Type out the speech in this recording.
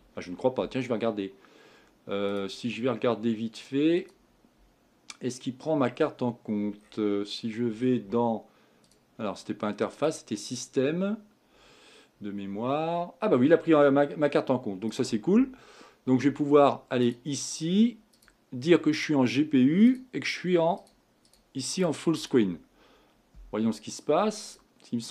Enfin, je ne crois pas. Tiens, je vais regarder. Si je vais regarder vite fait, est-ce qu'il prend ma carte en compte? Si je vais dans... Alors, c'était pas interface, c'était système de mémoire. Ah bah oui, il a pris ma carte en compte. Donc ça, c'est cool. Donc je vais pouvoir aller ici, dire que je suis en GPU et que je suis ici en full screen. Voyons ce qui se passe.